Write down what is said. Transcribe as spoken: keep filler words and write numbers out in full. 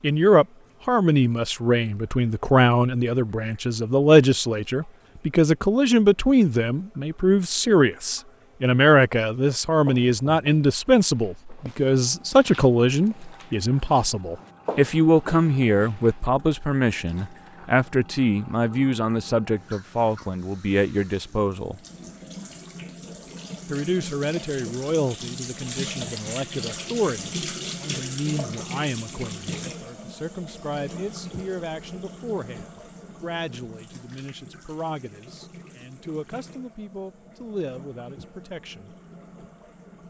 In Europe, harmony must reign between the Crown and the other branches of the legislature, because a collision between them may prove serious. In America, this harmony is not indispensable, because such a collision is impossible. If you will come here, with Papa's permission, after tea, my views on the subject of Falkland will be at your disposal. To reduce hereditary royalty to the condition of an elected authority, one of the means that I am acquainted with are to circumscribe its sphere of action beforehand, gradually to diminish its prerogatives, and to accustom the people to live without its protection.